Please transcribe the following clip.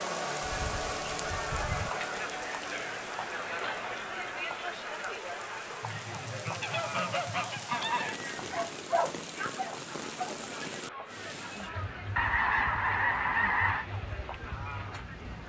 (no speech)